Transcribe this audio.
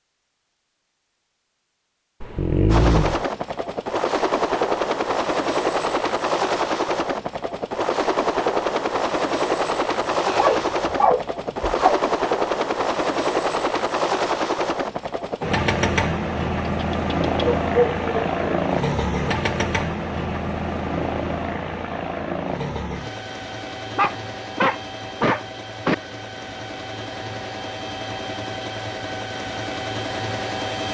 (no speech)